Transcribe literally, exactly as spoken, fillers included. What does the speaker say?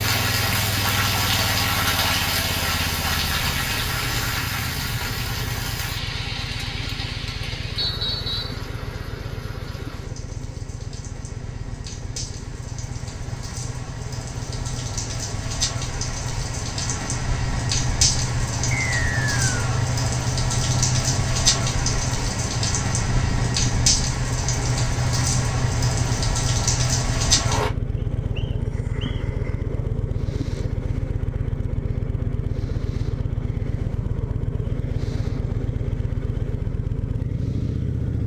(no speech)